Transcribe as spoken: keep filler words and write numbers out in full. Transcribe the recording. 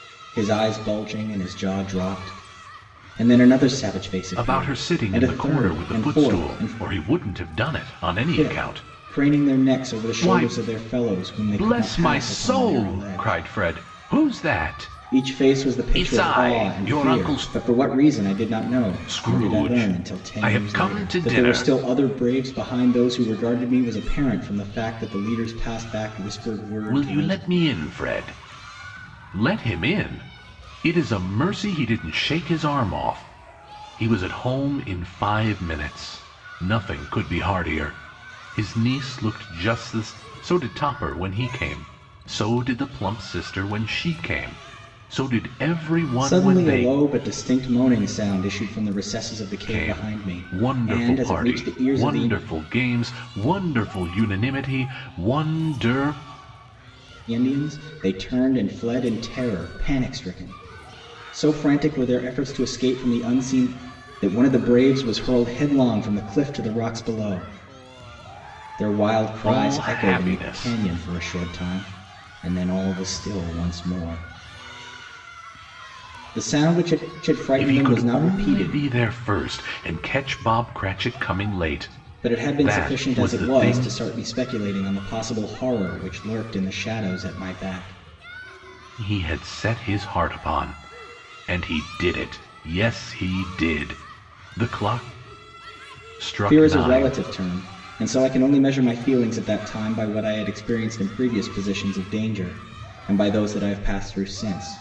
his eyes bulging and his jaw dropped. And then another savage face appeared. About her sitting in the corner with the footstool, or he wouldn't have done it on any account. Craning their necks over the shoulders of their fellows whom they could not pass upon their own legs. Bless my soul! Cried Fred. Who's that? Each face was the picture of awe and fear, uncle's... but for what reason I did not know. Scrooge, nor did I learn until ten I have years come later. To that dinner. There were still other braves behind those who regarded me was apparent from the fact that the leaders passed back the whispered word. Will you let me in, Fred? Let him in? It is a mercy he didn't shake his arm off. He was at home in five minutes. Nothing could be heartier. His niece looked just as... So did Topper when he came. So did the plump sister when she came. So did everyone Suddenly when they... Suddenly a low but distinct moaning sound issued from the recesses of the cave came. Behind me. Wonderful and, party, as it reached the ears wonderful of the... games, wonderful unanimity, wonder... The Indians, they turned and fled in terror, panic-stricken. So frantic were their efforts to escape from the unseen that one of the braves was hurled headlong from the cliff to the rocks below. Their wild cries all echoed happiness. In the canyon for a short time, and then all was still once more. The sound which had, which had frightened them was not repeated. If he could be there first and catch Bob Cratchit coming late. But it had been that sufficient as it was thing. To start me speculating on the possible horror which lurked in the shadows at my back. He had set his heart upon, and he did it. Yes, he did. The clock struck Fear is nine. A relative term, and so I can only measure my feelings at that time by what I had experienced in previous positions of danger, and by those that I have passed through since.